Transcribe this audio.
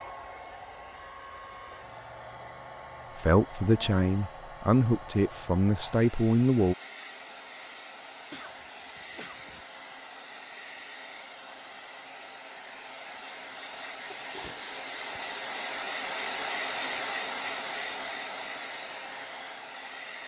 felt for the chain, unhooked it from the staple in the wall,